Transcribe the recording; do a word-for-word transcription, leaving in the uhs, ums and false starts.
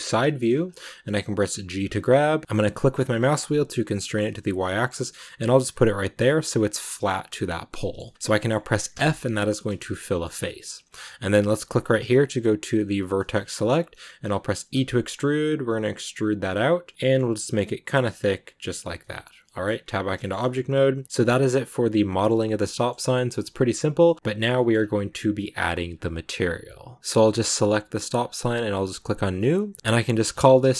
side view, and I can press G to grab. I'm going to click with my mouse wheel to constrain it to the y-axis, and I'll just put it right there so it's flat to that pole. So I can now press F, and that is going to fill a face. And then let's click right here to go to the vertex select, and I'll press E to extrude. We're going to extrude that out, and we'll just make it kind of thick, just like that. All right, tab back into object mode. So that is it for the modeling of the stop sign. So it's pretty simple, but now we are going to be adding the material. So I'll just select the stop sign and I'll just click on new, and I can just call this